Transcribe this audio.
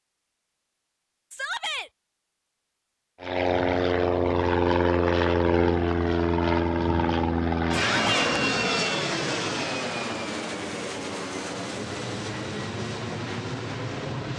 Stop it!